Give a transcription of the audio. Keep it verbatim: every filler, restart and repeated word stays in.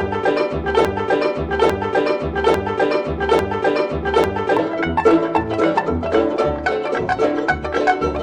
(no speech)